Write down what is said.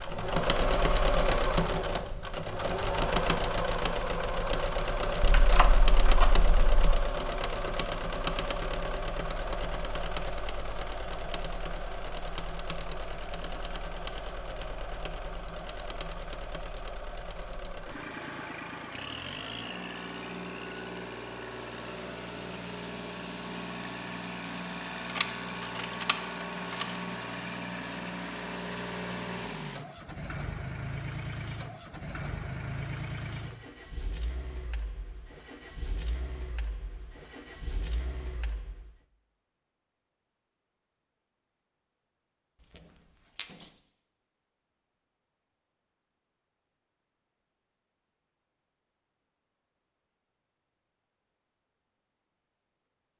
(no speech)